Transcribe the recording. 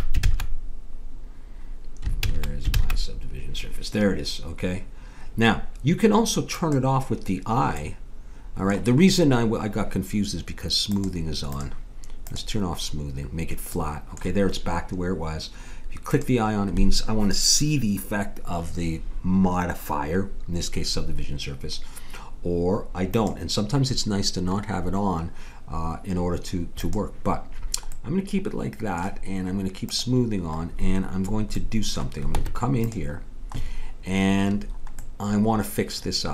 Where is my subdivision surface? There it is, okay? Now, you can also turn it off with the eye. All right, the reason I got confused is because smoothing is on. Let's turn off smoothing, make it flat. Okay, there it's back to where it was. If you click the eye on it, means I want to see the effect of the modifier, in this case subdivision surface, or I don't. And sometimes it's nice to not have it on in order to work. But I'm going to keep it like that, and I'm going to keep smoothing on, and I'm going to do something. I'm going to come in here, and I want to fix this up.